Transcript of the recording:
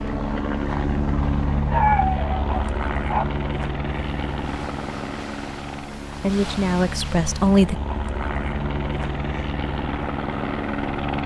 and which now expressed only the